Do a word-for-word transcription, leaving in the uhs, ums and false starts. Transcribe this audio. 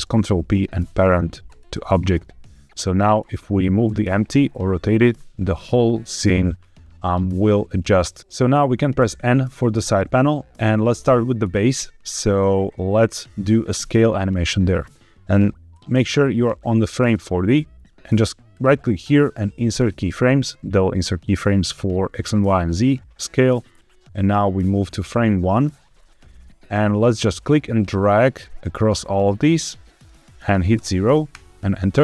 Control P and parent to object. So now if we move the empty or rotate it, the whole scene um, will adjust. So now we can press N for the side panel, and let's start with the base. So let's do a scale animation there, and make sure you're on the frame forty and just right click here and insert keyframes. They'll insert keyframes for X and Y and Z scale. And now we move to frame one, and let's just click and drag across all of these and hit zero and enter.